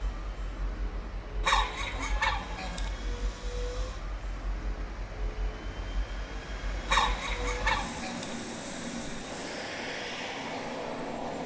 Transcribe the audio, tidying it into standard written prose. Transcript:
(no speech)